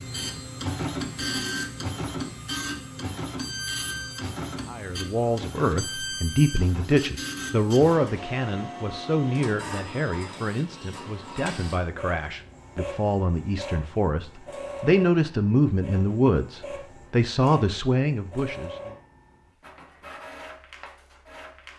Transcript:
Higher the walls of earth and deepening the ditches. The roar of the cannon was so near that Harry, for an instant, was deafened by the crash. To fall on the eastern forest, they noticed a movement in the woods. They saw the swaying of bushes.